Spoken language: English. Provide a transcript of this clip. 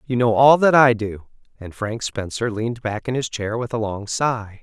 You know all that I do." And Frank Spencer leaned back in his chair with a long sigh.